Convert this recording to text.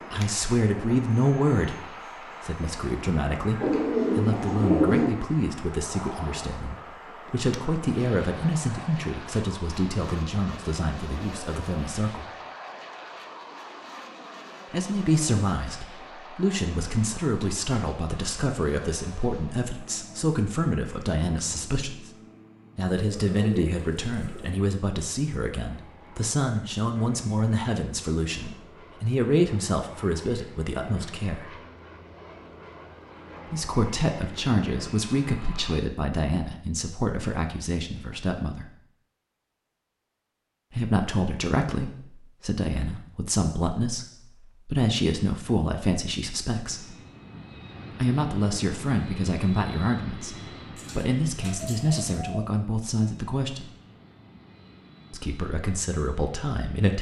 I swear to breathe no word, said Miss Greeb dramatically, and left the room greatly pleased with this secret understanding, which had quite the air of an innocent intrigue such as was detailed in journals designed for the use of the family circle. As may be surmised, Lucian was considerably startled by the discovery of this important evidence, so confirmative of Diana's suspicions. Now that his divinity had returned and he was about to see her again, the sun shone once more in the heavens for Lucian, and he arrayed himself for his visit with the utmost care. His quartet of charges was recapitulated by Diana in support of her accusation of her stepmother. "I have not told her directly," said Diana, with some bluntness, "but as she is no fool, I fancy she suspects. I am not the less your friend because I combat your arguments, but in this case it is necessary to look on both sides of the question." "Let's keep her a considerable time in